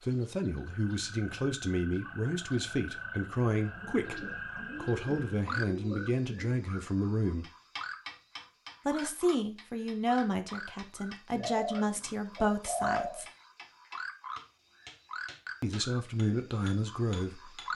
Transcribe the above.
So Nathaniel, who was sitting close to Mimi, rose to his feet and, crying, "Quick!" caught hold of her hand and began to drag her from the room. "Let us see, for you know, my dear captain, a judge must hear both sides." This afternoon at Diana's Grove,